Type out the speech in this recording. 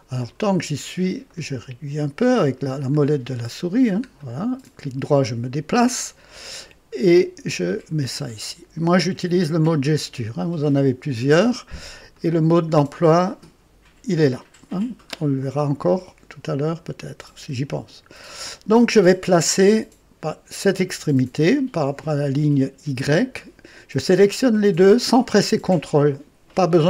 Alors tant que j'y suis, je réduis un peu avec la molette de la souris. Hein, voilà. Clic droit, je me déplace et je mets ça ici. Moi, j'utilise le mode gesture. Hein, vous en avez plusieurs. Et le mode d'emploi, il est là. Hein. On le verra encore tout à l'heure, peut-être, si j'y pense. Donc, je vais placer cette extrémité par rapport à la ligne Y. Je sélectionne les deux sans presser CTRL. Pas besoin